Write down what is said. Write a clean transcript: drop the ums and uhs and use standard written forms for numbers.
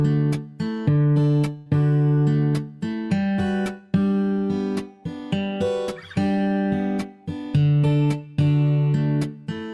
(no speech)